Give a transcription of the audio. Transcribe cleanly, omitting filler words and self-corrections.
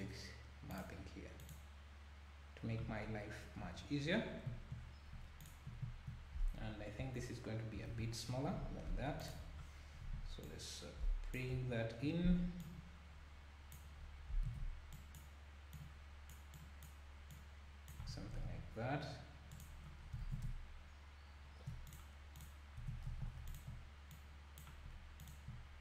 mapping here to make my life much easier. And I think this is going to be a bit smaller than that, so let's bring that in. Something like that.